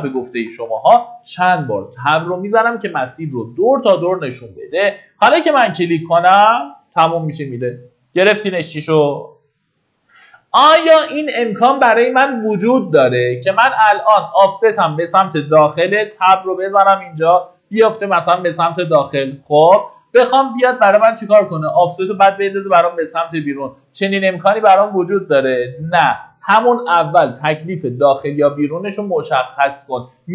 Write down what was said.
به گفته شماها چند بار تب رو میزنم که مسیر رو دور تا دور نشون بده. حالا که من کلیک کنم تموم میشه میره. گرفتینش چی شو؟ آیا این امکان برای من وجود داره که من الان آفستم به سمت داخل، تب رو بزنم اینجا بیافته مثلا به سمت داخل، خب بخوام بیاد برای من چیکار کنه؟ آفست رو بعد بندازه برام به سمت بیرون. چنین امکانی برام وجود داره؟ نه. همون اول تکلیف داخل یا بیرونش رو مشخص کن.